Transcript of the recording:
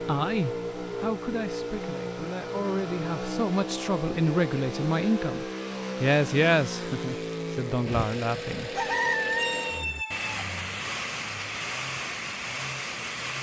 I? How could I speculate when I already have so much trouble in regulating my income? Yes, yes, said Danglars, laughing.